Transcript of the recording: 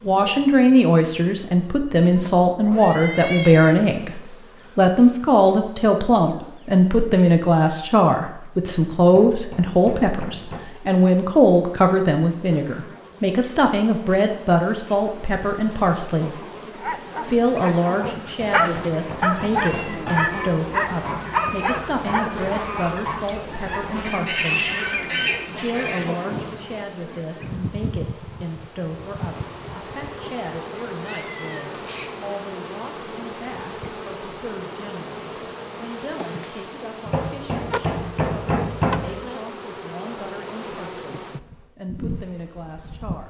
Wash and drain the oysters and put them in salt and water that will bear an egg. Let them scald till plump and put them in a glass jar with some cloves and whole peppers, and when cold, cover them with vinegar. Make a stuffing of bread, butter, salt, pepper, and parsley. Fill a large shad with this and bake it in a stove oven. Make a stuffing of bread, butter, salt, pepper, and parsley. Fill a large shad with this and bake it in a stove or oven. A packed shad is very nice rolled, although rock in the back are preferred generally. When done, take it up on a fish dish and bake it off with warm butter and parsley, and put them in a glass jar.